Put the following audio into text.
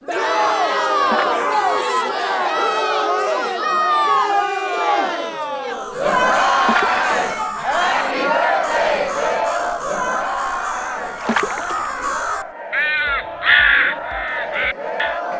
(no speech)